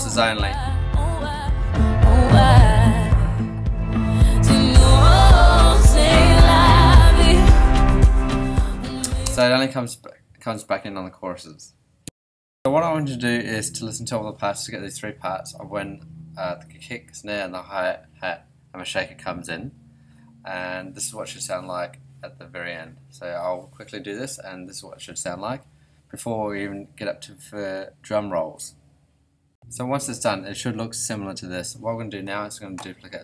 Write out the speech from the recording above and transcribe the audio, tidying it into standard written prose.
design line. So it only comes back in on the choruses. So what I want you to do is to listen to all the parts to get these 3 parts of when the kick, snare and the hi-hat and the shaker comes in, and this is what it should sound like at the very end. So I'll quickly do this, and this is what it should sound like before we even get up to the drum rolls. So once it's done, it should look similar to this. What we're going to do now is we're going to duplicate